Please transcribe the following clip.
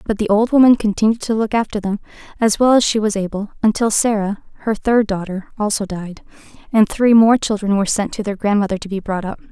But the old woman continued to look after them as well as she was able, until Sarah, her third daughter, also died, and 3 more children were sent to their grandmother to be brought up.